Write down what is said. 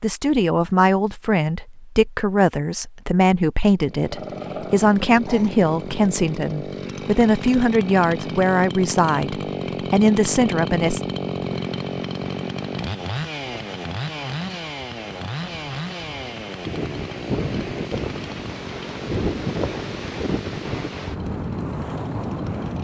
The studio of my old friend, Dick Carruthers, the man who painted it, is on Campden Hill, Kensington, within a few hundred yards where I reside, and in the center of an